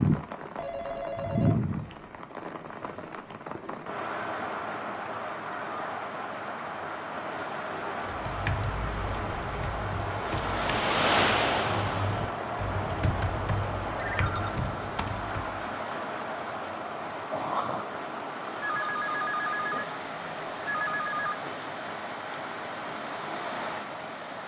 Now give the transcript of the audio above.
(no speech)